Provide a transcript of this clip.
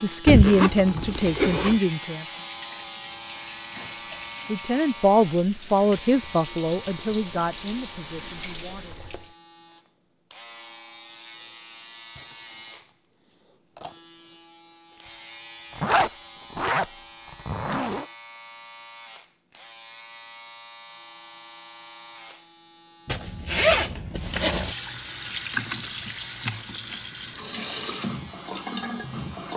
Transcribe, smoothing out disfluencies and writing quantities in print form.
The skin he intends to take to an Indian camp. Lieutenant Baldwin followed his buffalo until he got in the position he wanted.